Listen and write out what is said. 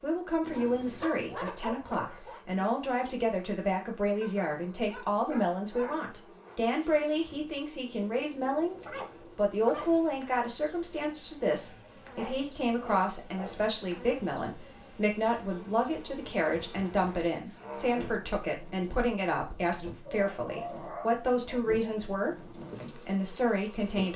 We will come for you in the Surrey at 10 o'clock and all drive together to the back of Braley's yard and take all the melons we want. Dan Braley, he thinks he can raise melons, but the old fool ain't got a circumstance to this. If he came across an especially big melon, McNutt would lug it to the carriage and dump it in. Sanford took it and, putting it up, asked fearfully what those 2 reasons were, and the Surrey contained